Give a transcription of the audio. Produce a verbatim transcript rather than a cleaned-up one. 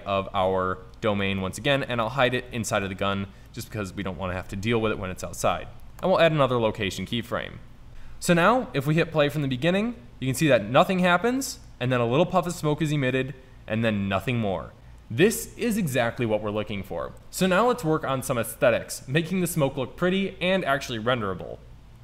of our domain once again, and I'll hide it inside of the gun just because we don't want to have to deal with it when it's outside. And we'll add another location keyframe. So now, if we hit play from the beginning, you can see that nothing happens, and then a little puff of smoke is emitted, and then nothing more. This is exactly what we're looking for. So now let's work on some aesthetics, making the smoke look pretty and actually renderable.